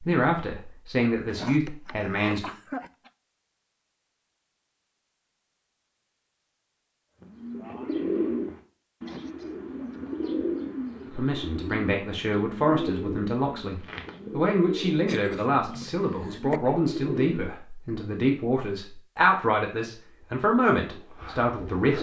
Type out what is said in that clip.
Thereafter, seeing that this youth had a man's permission to bring back the Sherwood Foresters with him to Locksley. The way in which she lingered over the last syllables brought Robin still deeper into the deep waters, outright at this, and for a moment startled the rest